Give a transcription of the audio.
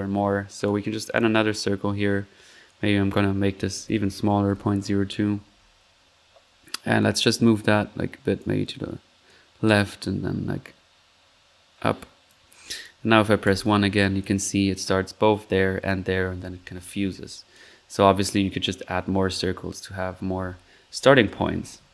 or more. So we can just add another circle here. Maybe I'm gonna make this even smaller, 0.02. And let's just move that like a bit maybe to the left and then like up. And now if I press 1 again, you can see it starts both there, and then it kind of fuses. So obviously you could just add more circles to have more starting points.